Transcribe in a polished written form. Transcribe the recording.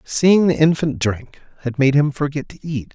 Seeing the infant drink had made him forget to eat.